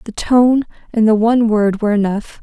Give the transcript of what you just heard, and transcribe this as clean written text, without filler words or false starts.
The tone and the one word were enough.